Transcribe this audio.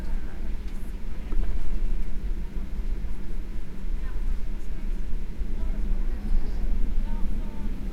(no speech)